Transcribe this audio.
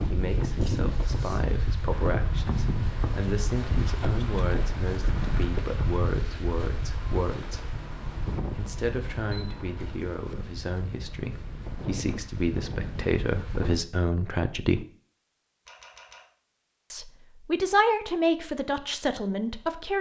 he makes himself the spy of his proper actions, and listening to his own words knows them to be but words, words, words. Instead of trying to be the hero of his own history, he seeks to be the spectator of his own tragedy. We desire to make for the Dutch settlement of